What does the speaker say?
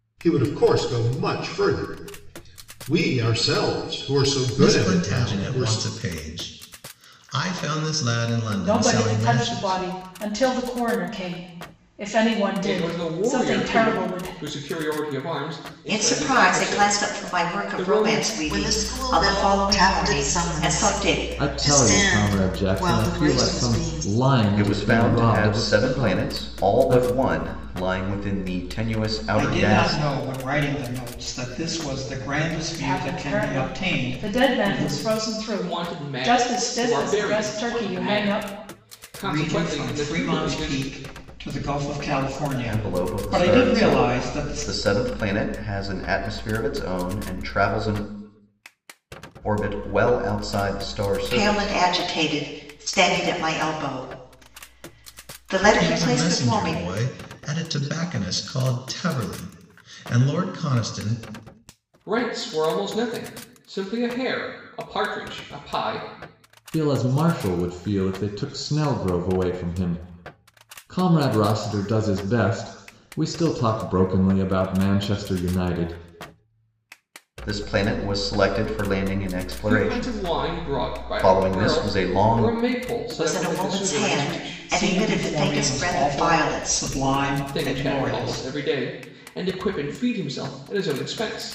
He would of course go much further. We ourselves, who are so good Miss at Plantagenet wants a page. I found this lad in London Nobody touched the body until the coroner came. If anyone did, something terrible would happen. It's surprised they classed up for my work of romance reading, although followed happened as some did. I tell you, Comrade Jackson, I feel like some lying. It was found to have 7 planets, all but one lying within the tenuous outer gas. I did not know when writing the notes that this was the grandest view that can be obtained. The dead man was frozen through, just as stiff as the best turkey you hang up. Region from Fremont's Peak to the Gulf of California, but I didn't realize that the 7th planet has an atmosphere of its own and travels in orbit well outside the star's surface. Pale and agitated, standing at my elbow. The letter he placed before me had a tobacconist called Taverley, and Lord Coniston. Rights were almost nothing, simply a hare, a partridge, a pie. Feel as Marshall would feel if they took Snellgrove away from him. Comrade Rossiter does his best. We still talk brokenly about Manchester United. This planet was selected for landing and exploration. Following this was a long... was in a woman's hand and emitted the faintest breath of violets. Sublime and glorious. Every day, and equip and feed himself at his own expense.